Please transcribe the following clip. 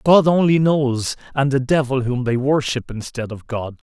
God only knows, and the devil whom they worship instead of God.